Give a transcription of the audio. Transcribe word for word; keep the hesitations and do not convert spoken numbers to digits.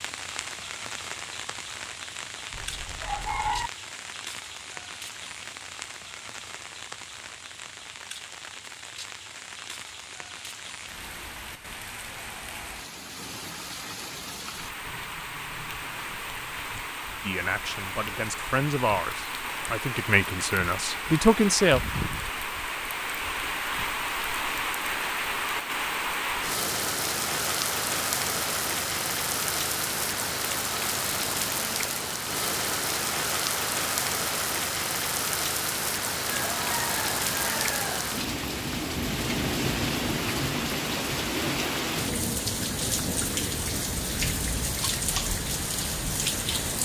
Be in action, but against friends of ours. I think it may concern us. We took in sail.